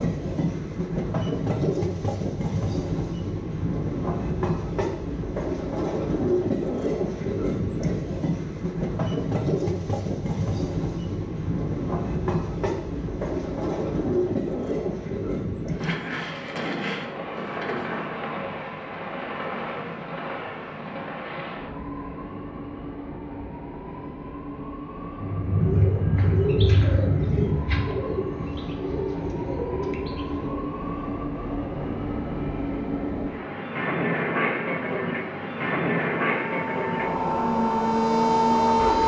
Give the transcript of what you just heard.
(no speech)